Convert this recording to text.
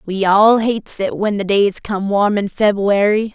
We all hates it when the days come warm in February.